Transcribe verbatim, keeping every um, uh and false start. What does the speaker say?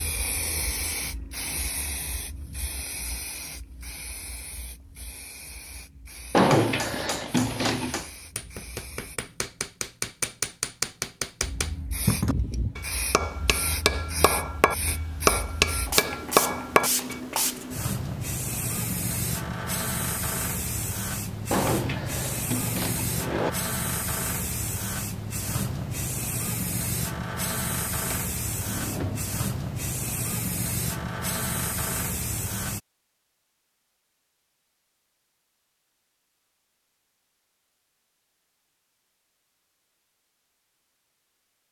(no speech)